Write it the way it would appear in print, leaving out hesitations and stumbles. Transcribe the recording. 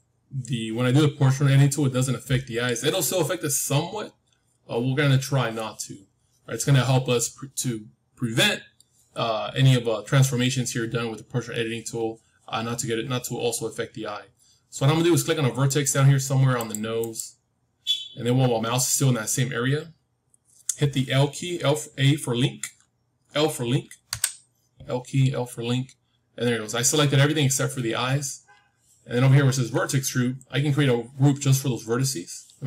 when I do the portrait editing tool, it doesn't affect the eyes. It'll still affect it somewhat. We're going to try not to. Right? It's going to help us to prevent any of transformations here done with the portrait editing tool, not to also affect the eye. So what I'm going to do is click on a vertex down here somewhere on the nose, and then while my mouse is still in that same area, hit the L key, A for link, L for link, L key, L for link, and there it goes. I selected everything except for the eyes, and then over here where it says vertex group, I can create a group just for those vertices.